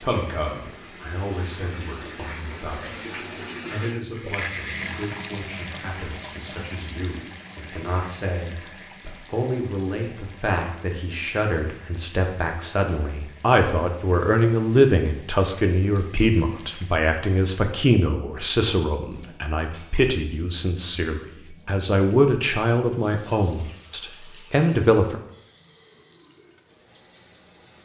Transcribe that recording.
Come, come, I always said you were fine without it, and it is a blessing when good fortune happens to such as you. I cannot say, but only relate the fact that he shuddered and stepped back suddenly. I thought you were earning a living in Tuscany or Piedmont by acting as Facchino or Cicerone, and I pitied you sincerely, as I would a child of my own. I'm a developer.